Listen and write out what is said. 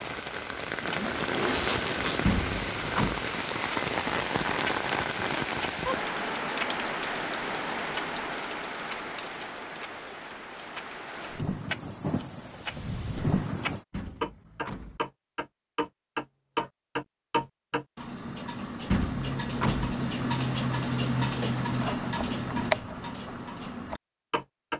(no speech)